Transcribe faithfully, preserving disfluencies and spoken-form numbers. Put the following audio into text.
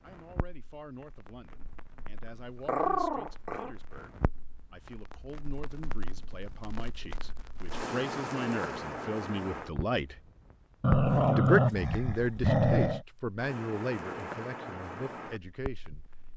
I am already far north of London, and as I walk on the streets of Petersburg, I feel a cold northern breeze play upon my cheeks, which braces my nerves and fills me with delight. To brickmaking, their distaste for manual labor in connection with book education